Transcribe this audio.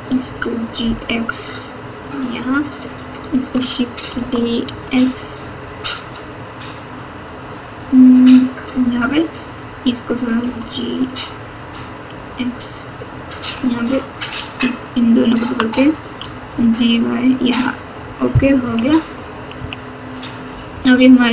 इसको GX यहाँ, इसको शिफ्ट DX यहाँ पे, इसको थोड़ा GX यहाँ पे, इन दोनों को करके GY यहाँ। ओके हो गया। अभी हमारे